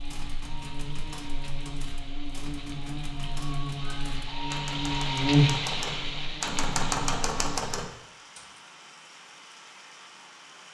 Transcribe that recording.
(no speech)